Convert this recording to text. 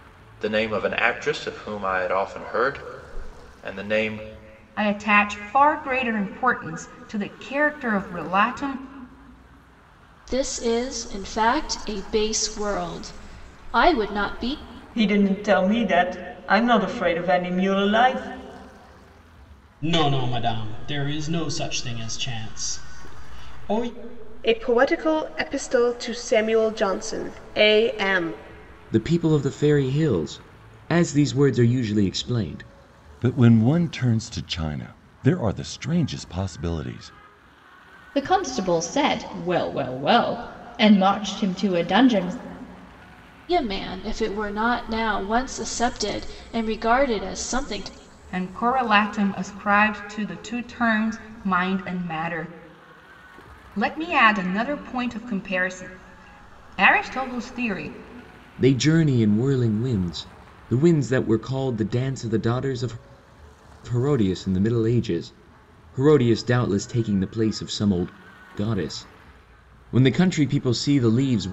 the name of an actress of whom I had often heard, and the name... I attach far greater importance to the character of Relatum. This is, in fact, a base world. I would not be... He didn't tell me that. I'm not afraid of any mule alive. No, madame. There is no such thing as chance. A Poetical Epistle to Samuel Johnson, A.M. The people of the Fairy Hills, as these words are usually explained. But when one turns to China, there are the strangest possibilities. The constable said, well, and marched him to a dungeon. A man, if it were not now once accepted and regarded as something... And Correlatum ascribed to the two terms mind and matter. Let me add another point of comparison. Aristotle's theory. They journey in whirling winds, the winds that were called the dance of the daughters of Herodias in the Middle Ages, Herodias doubtless taking the place of some old goddess. When the country people see the leaves